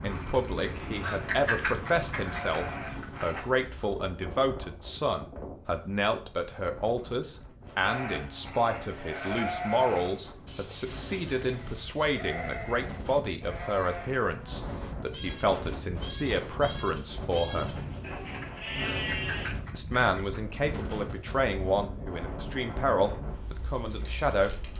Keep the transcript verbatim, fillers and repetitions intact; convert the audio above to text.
In public he had ever professed himself her grateful and devoted son, had knelt at her altars, and, in spite of his loose morals, had succeeded in persuading a great body of her adherents that he felt a sincere preference for her. This man was incapable of betraying one who in extreme peril had come under the shadow